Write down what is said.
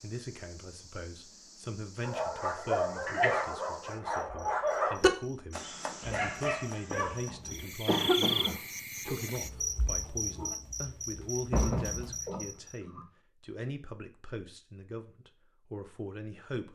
In this account, I suppose, some have ventured to affirm that Augustus was jealous of him, and recalled him, and because he made no haste to comply with the order, took him off by poison. With all his endeavours could he attain to any public post in the government, or afford any hope